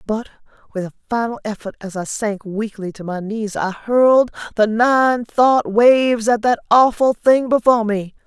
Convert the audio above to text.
But with a final effort, as I sank weakly to my knees, I hurled the 9 thought waves at that awful thing before me.